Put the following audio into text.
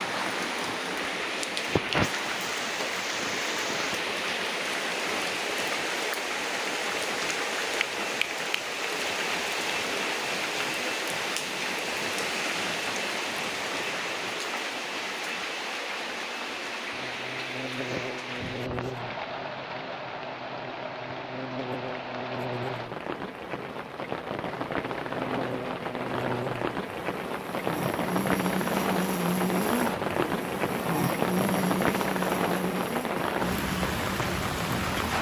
(no speech)